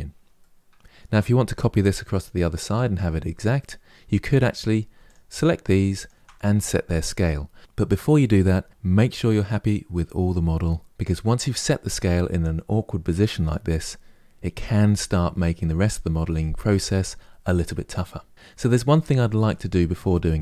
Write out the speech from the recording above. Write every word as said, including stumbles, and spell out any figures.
Now if you want to copy this across to the other side and have it exact, you could actually select these and set their scale. But before you do that, make sure you're happy with all the model, because once you've set the scale in an awkward position like this, it can start making the rest of the modeling process a little bit tougher. So there's one thing I'd like to do before doing